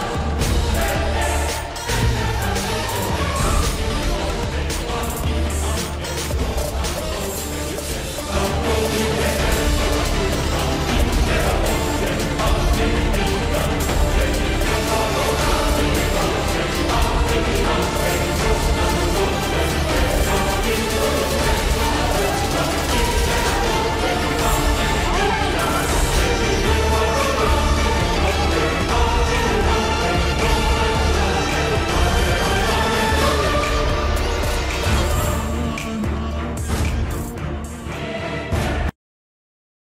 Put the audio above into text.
(no speech)